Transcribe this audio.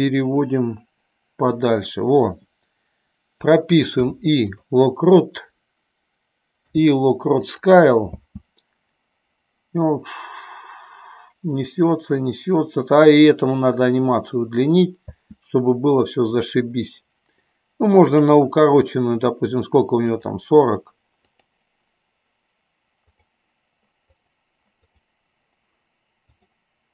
Переводим подальше. Прописываем и Lockroot, и Lockroot Scale. Несется. А и этому надо анимацию удлинить, чтобы было все зашибись. Можно на укороченную, допустим, сколько у него там, 40.